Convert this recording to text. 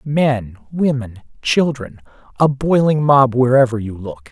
Men, women, children, a boiling mob wherever you look.